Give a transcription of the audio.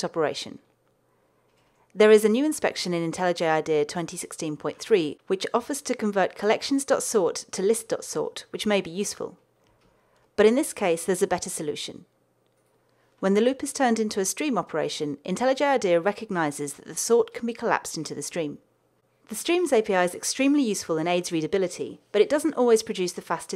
operation. There is a new inspection in IntelliJ IDEA 2016.3 which offers to convert collections.sort to list.sort, which may be useful. But in this case, there's a better solution. When the loop is turned into a stream operation, IntelliJ IDEA recognizes that the sort can be collapsed into the stream. The Streams API is extremely useful and aids readability, but it doesn't always produce the fastest